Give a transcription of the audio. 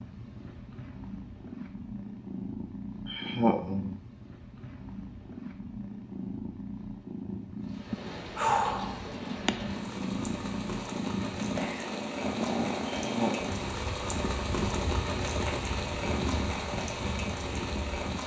Heeh. Heeh.